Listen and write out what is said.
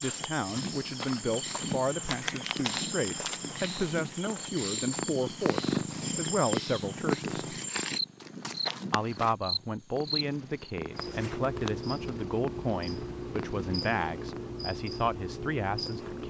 This town, which had been built to bar the passage through the strait, had possessed no fewer than 4 forts, as well as several churches. Ali Baba went boldly into the cave and collected as much of the gold coin, which was in bags, as he thought his 3 asses could